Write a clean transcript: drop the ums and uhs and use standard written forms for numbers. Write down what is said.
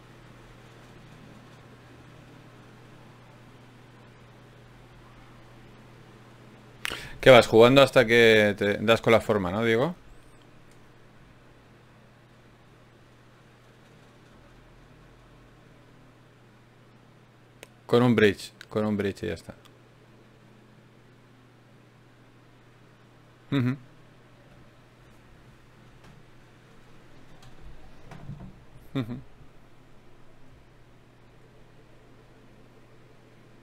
¿Qué vas jugando hasta que te das con la forma, no, Diego? Con un bridge y ya está.